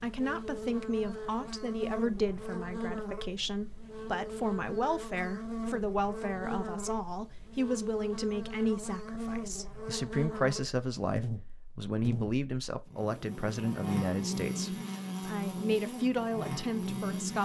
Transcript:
I cannot bethink me of aught that he ever did for my gratification, but for my welfare, for the welfare of us all, he was willing to make any sacrifice. The supreme crisis of his life was when he believed himself elected President of the United States. I made a futile attempt for a scholarship